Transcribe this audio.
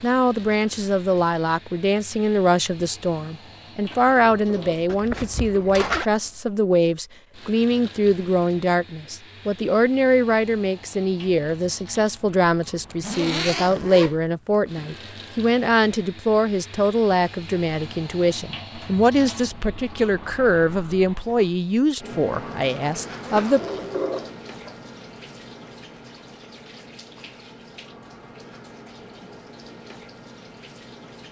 Now the branches of the lilac were dancing in the rush of the storm, and far out in the bay one could see the white crests of the waves gleaming through the growing darkness. What the ordinary writer makes in a year, the successful dramatist received without labor in a fortnight. He went on to deplore his total lack of dramatic intuition. "And what is this particular curve of the employee used for?" I asked.